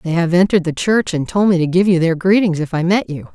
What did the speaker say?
They have entered the church and told me to give you their greetings if I met you.